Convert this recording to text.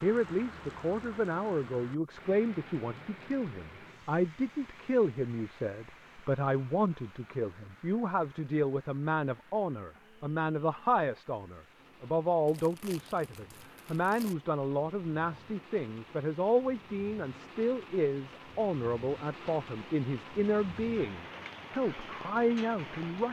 Here at least a quarter of an hour ago you exclaimed that you wanted to kill him. I didn't kill him, you said, but I wanted to kill him. You have to deal with a man of honor, a man of the highest honor. Above all, don't lose sight of it. A man who's done a lot of nasty things, but has always been and still is honorable at bottom in his inner being. Help crying out and